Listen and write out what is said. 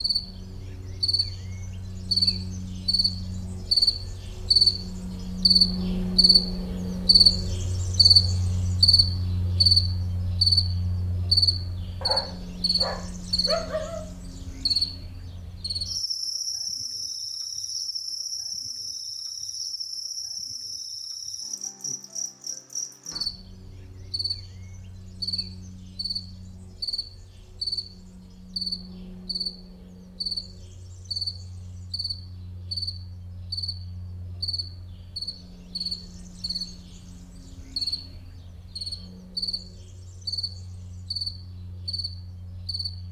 (no speech)